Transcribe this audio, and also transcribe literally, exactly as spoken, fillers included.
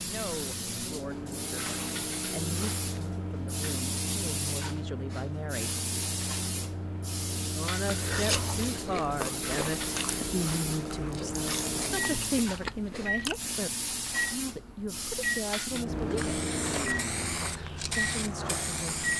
No, roared Peter, and leaped from the room, pulled more leisurely by Mary. On a step too far, damn it, he murmured to himself. Such a thing never came into my head, but now that you have put it there, I can almost believe it. Special instructor